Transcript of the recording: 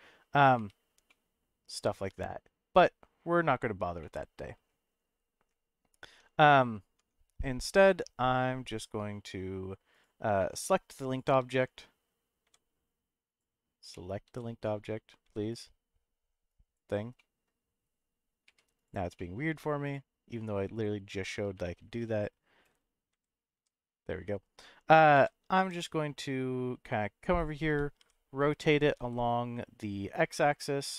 Stuff like that. But we're not going to bother with that today. Instead, I'm just going to select the linked object. Select the linked object, please. Thing. Now it's being weird for me, even though I literally just showed that I could do that. There we go. I'm just going to kind of come over here, rotate it along the x-axis